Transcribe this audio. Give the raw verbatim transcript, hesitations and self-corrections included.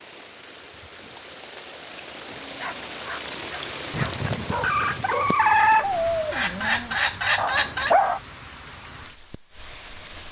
(no speech)